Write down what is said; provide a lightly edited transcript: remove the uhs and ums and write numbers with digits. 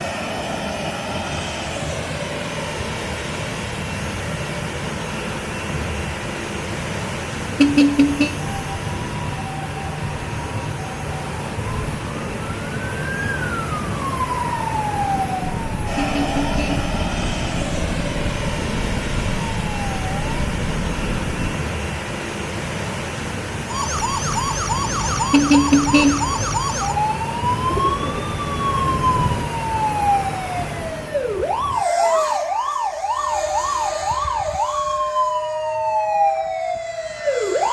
(no speech)